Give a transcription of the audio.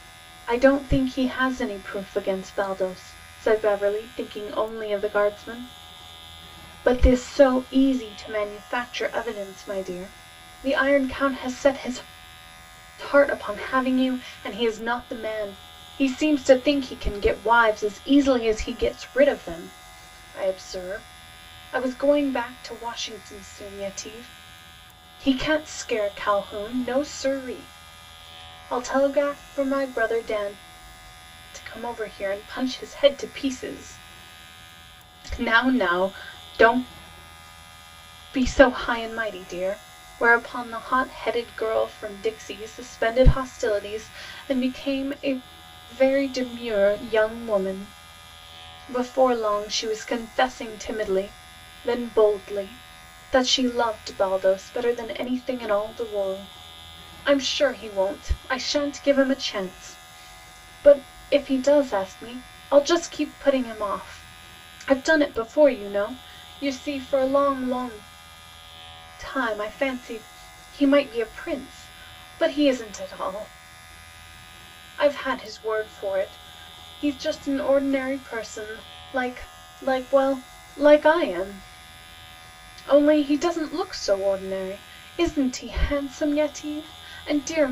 "I don't think he has any proof against Baldos," said Beverly, thinking only of the guardsman. "But 'tis so easy to manufacture evidence, my dear. The Iron Count has set his heart upon having you, and he is not the man. He seems to think he can get wives as easily as he gets rid of them, I observe. I was going back to Washington soon, Yetive. He can't scare Calhoun, no siree. I'll telegraph for my brother Dan to come over here and punch his head to pieces." Now, don't be so high and mighty, dear." Whereupon the hot-headed girl from Dixie suspended hostilities and became a very demure young woman. Before long she was confessing timidly, then boldly, that she loved Baldos better than anything in all the world. "I'm sure he won't. I shan't give him a chance. But if he does ask me, I'll just keep putting him off. I've done it before, you know. You see, for a long, long time I fancied he might be a prince, but he isn't at all. I've had his word for it. He's just an ordinary person, like I am. Only he doesn't look so ordinary. Isn't he handsome, Yetive? And dear